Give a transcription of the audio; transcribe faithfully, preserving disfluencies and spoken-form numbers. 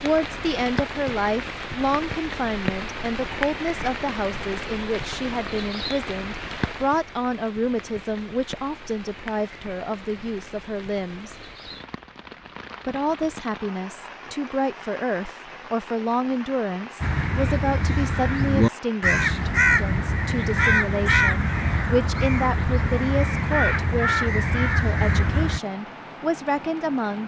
Towards the end of her life, long confinement and the coldness of the houses in which she had been imprisoned brought on a rheumatism which often deprived her of the use of her limbs. But all this happiness, too bright for earth, or for long endurance, was about to be suddenly extinguished to dissimulation, which in that perfidious court where she received her education was reckoned among